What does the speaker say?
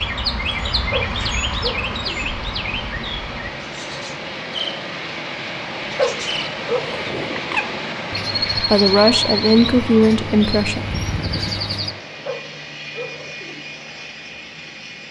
By the rush of incoherent impression.